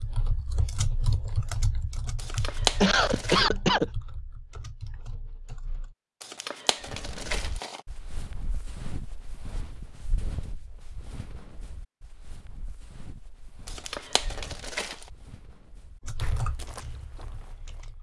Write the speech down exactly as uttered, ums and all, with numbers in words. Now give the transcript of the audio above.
(no speech)